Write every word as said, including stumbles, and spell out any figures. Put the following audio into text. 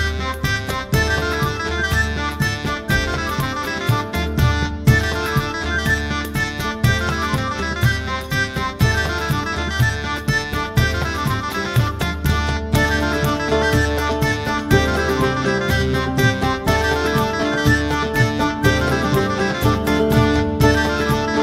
(no speech)